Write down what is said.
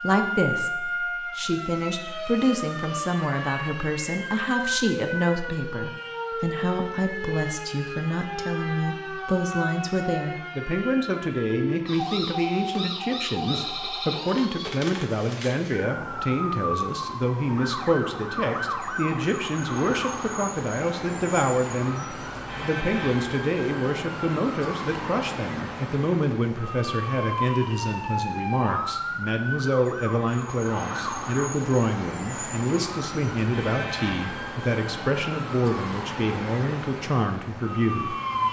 Like this," she finished, producing from somewhere about her person a half sheet of note paper. "And how I blessed you for not telling me those lines were there." "The penguins of today make me think of the ancient Egyptians. According to Clement of Alexandria, Taine tells us, though he misquotes the text, the Egyptians worshipped the crocodiles that devoured them. The penguins today worship the motors that crush them." At the moment when Professor Haddock ended his unpleasant remarks, Mademoiselle Eveline Clarence entered the drawing room and listlessly handed about tea, with that expression of boredom which gave an oriental charm to her beauty.